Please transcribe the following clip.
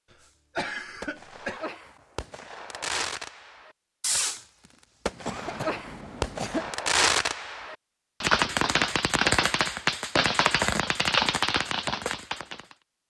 (no speech)